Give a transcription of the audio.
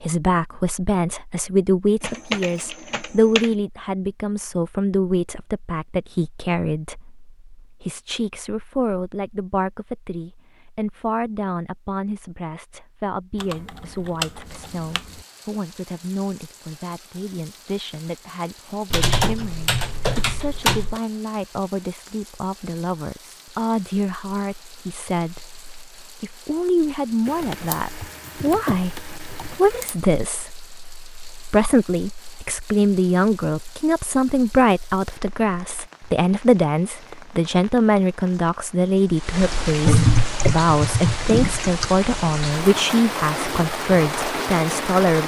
His back was bent as with the weight of years, though really it had become so from the weight of the pack that he carried. His cheeks were furrowed like the bark of a tree, and far down upon his breast fell a beard as white as snow. One could have known it for that radiant vision that had hovered shimmering with such a divine light over the sleep of the lovers. "Ah, dear heart," he said, "if only we had more like that." "Why? What is this?" Presently, exclaimed the young girl, picking up something bright out of the grass. At the end of the dance, the gentleman reconducts the lady to her place, bows and thanks her for the honor which she has conferred, stands tolerably